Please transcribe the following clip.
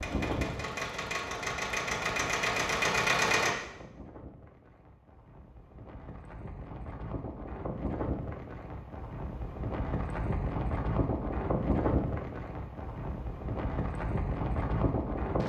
(no speech)